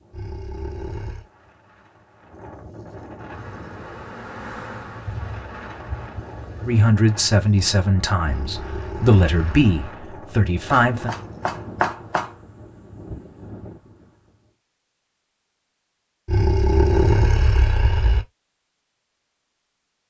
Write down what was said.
377 times. The letter B, 35,000.